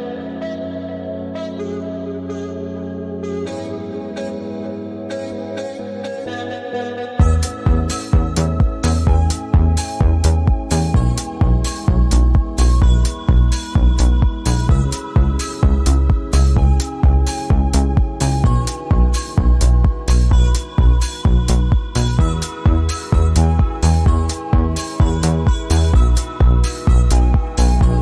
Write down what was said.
(no speech)